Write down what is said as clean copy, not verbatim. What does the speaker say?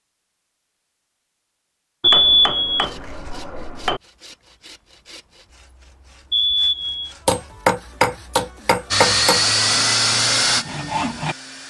(no speech)